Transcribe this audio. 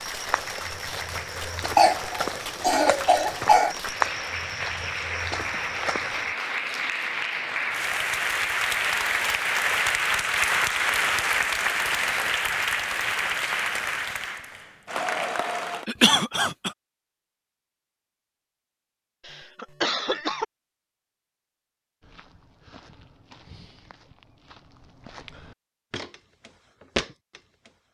(no speech)